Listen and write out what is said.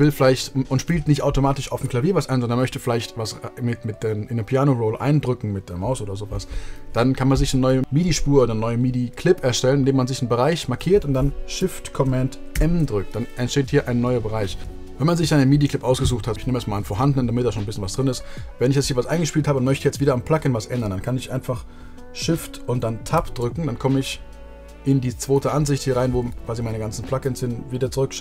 will vielleicht und spielt nicht automatisch auf dem Klavier was ein, sondern möchte vielleicht was in eine Piano-Roll eindrücken mit der Maus oder sowas, dann kann man sich eine neue MIDI-Spur oder einen neuen MIDI-Clip erstellen, indem man sich einen Bereich markiert und dann Shift-Command-M drückt. Dann entsteht hier ein neuer Bereich. Wenn man sich einen MIDI-Clip ausgesucht hat, ich nehme erstmal einen vorhandenen, damit da schon ein bisschen was drin ist. Wenn ich jetzt hier was eingespielt habe und möchte jetzt wieder am Plugin was ändern, dann kann ich einfach Shift und dann Tab drücken, dann komme ich in die zweite Ansicht hier rein, wo quasi meine ganzen Plugins sind, wieder zurück